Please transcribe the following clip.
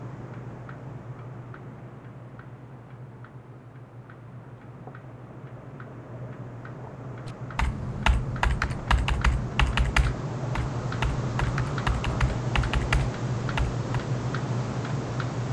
(no speech)